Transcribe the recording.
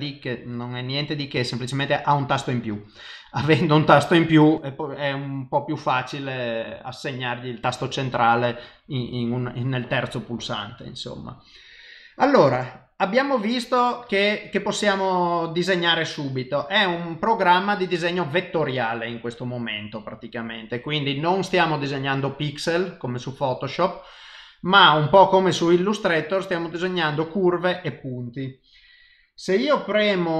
che non è niente di che, semplicemente ha un tasto in più. Avendo un tasto in più è un po' più facile assegnargli il tasto centrale nel terzo pulsante, insomma. Allora, abbiamo visto che possiamo disegnare subito. È un programma di disegno vettoriale in questo momento praticamente, quindi non stiamo disegnando pixel come su Photoshop, ma un po' come su Illustrator stiamo disegnando curve e punti. Se io premo